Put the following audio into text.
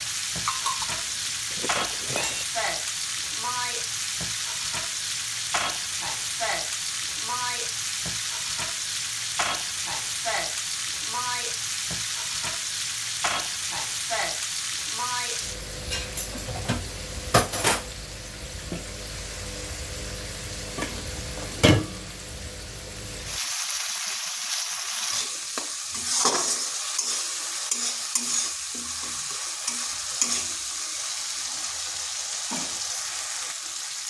(no speech)